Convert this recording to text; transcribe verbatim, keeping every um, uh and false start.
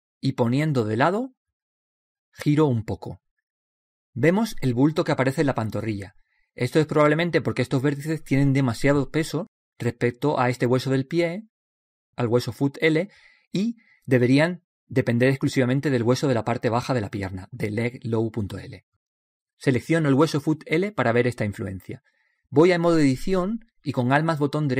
y poniendo de lado, giro un poco. Vemos el bulto que aparece en la pantorrilla. Esto es probablemente porque estos vértices tienen demasiado peso respecto a este hueso del pie, al hueso foot L, y deberían depender exclusivamente del hueso de la parte baja de la pierna, de leg low.L. Selecciono el hueso foot L para ver esta influencia. Voy a modo edición y con alt más botón derecho